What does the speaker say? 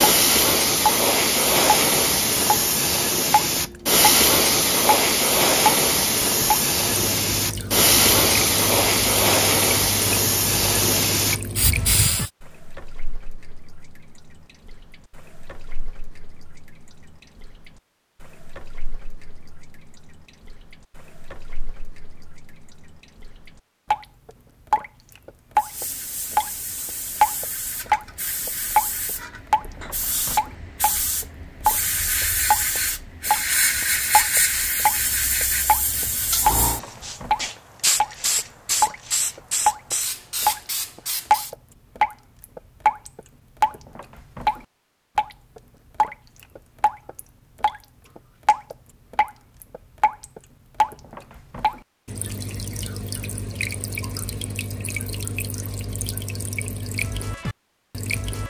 (no speech)